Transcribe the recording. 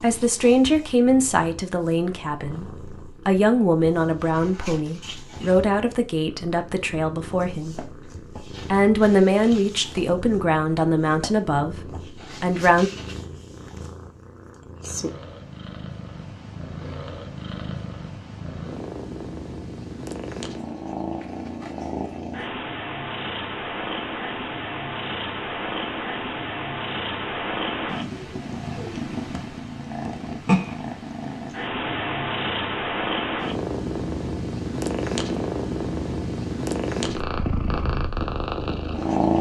As the stranger came in sight of the Lane cabin, a young woman on a brown pony rode out of the gate and up the trail before him. And when the man reached the open ground on the mountain above, and round...